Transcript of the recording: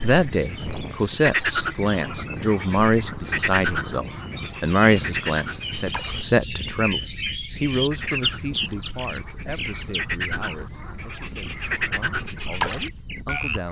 That day, Cosette's glance drove Marius beside himself, and Marius' glance set Cosette to trembling. He rose from his seat to depart, after a stay of 3 hours, and she said, "What? Already?" Uncle Downs